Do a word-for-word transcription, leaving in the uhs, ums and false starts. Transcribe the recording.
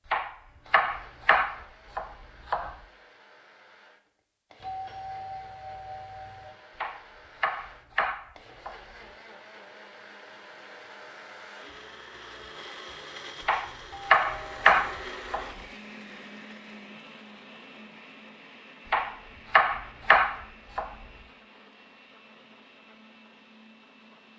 (no speech)